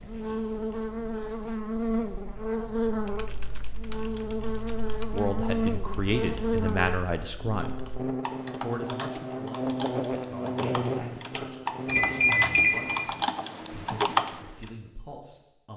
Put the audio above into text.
The world had been created in the manner I described. For it is much more